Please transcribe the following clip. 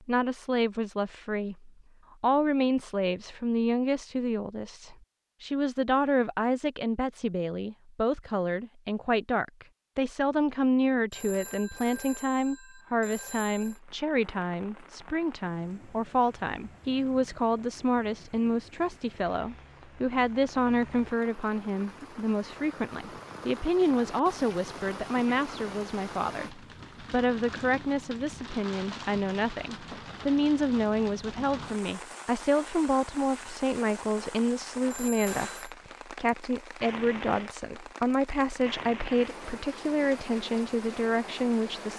Not a slave was left free. All remained slaves, from the youngest to the oldest. She was the daughter of Isaac and Betsy Bailey, both colored and quite dark. They seldom come nearer to it than planting time, harvest time, cherry time, springtime, or fall time. He who was called the smartest and most trusty fellow, who had this honor conferred upon him the most frequently. The opinion was also whispered that my master was my father, but of the correctness of this opinion I know nothing. The means of knowing was withheld from me. I sailed from Baltimore for St. Michael's in the sloop Amanda, Captain Edward Dodson. On my passage I paid particular attention to the direction which the